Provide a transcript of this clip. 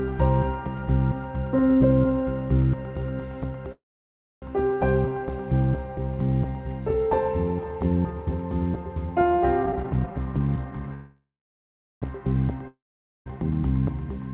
(no speech)